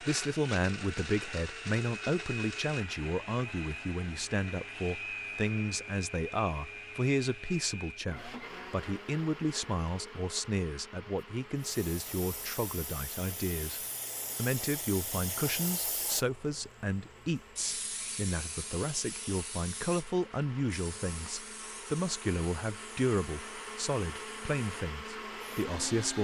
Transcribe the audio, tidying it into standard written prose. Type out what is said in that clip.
This little man with the big head may not openly challenge you or argue with you when you stand up for things as they are, for he is a peaceable chap, but he inwardly smiles or sneers at what he considers your troglodyte ideas. Alimentive, you'll find cushions, sofas and eats. In that of the thoracic, you'll find colourful, unusual things. The muscular will have durable, solid, plain things. The osseous will